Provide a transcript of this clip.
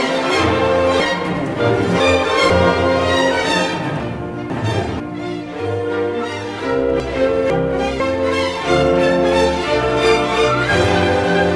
(no speech)